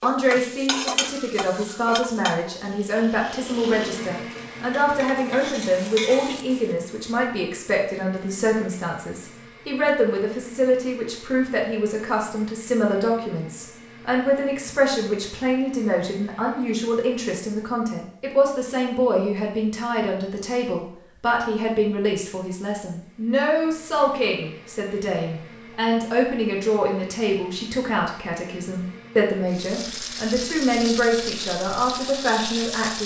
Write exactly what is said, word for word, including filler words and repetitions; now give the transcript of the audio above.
Andrei seized the certificate of his father's marriage and his own baptismal register, and after having opened them with all the eagerness which might be expected under the circumstances, he read them with a facility which proved that he was accustomed to similar documents, and with an expression which plainly denoted an unusual interest in the contents. It was the same boy who had been tied under the table, but he had been released for his lesson. "No sulking," said the dame, and opening a drawer in the table she took out a catechism. "Said the Major, and the two men embraced each other after the fashion of actors